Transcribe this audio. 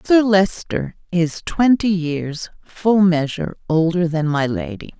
Sir Leicester is 20 years, full measure, older than my lady.